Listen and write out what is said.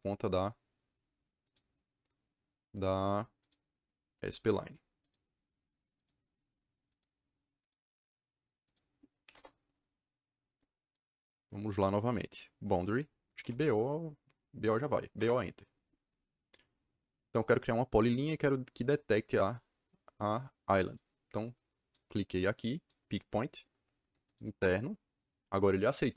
conta da SP-Line. Vamos lá novamente. Boundary. Acho que BO já vai. BO Enter. Então, eu quero criar uma polylinha e quero que detecte a island. Então, cliquei aqui. Pick point. Interno. Agora ele aceitou